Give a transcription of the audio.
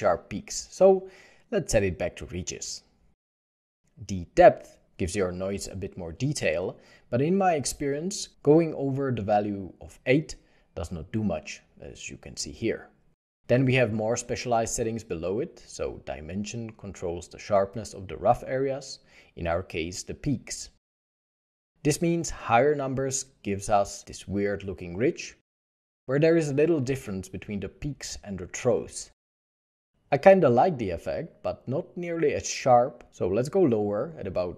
sharp peaks, so let's set it back to Regis. The depth gives your noise a bit more detail, but in my experience, going over the value of 8 does not do much, as you can see here. Then we have more specialized settings below it, so dimension controls the sharpness of the rough areas, in our case the peaks. This means higher numbers gives us this weird looking ridge, where there is a little difference between the peaks and the troughs. I kinda like the effect, but not nearly as sharp, so let's go lower at about